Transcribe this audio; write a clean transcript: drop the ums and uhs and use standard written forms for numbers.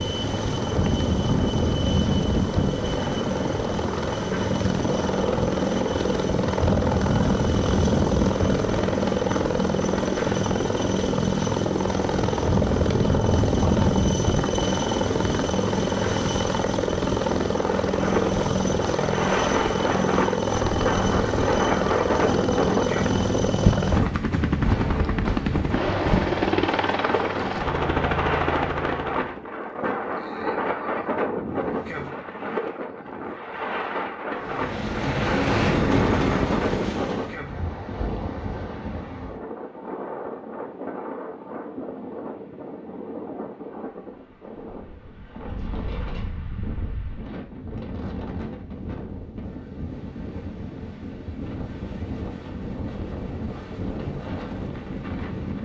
(no speech)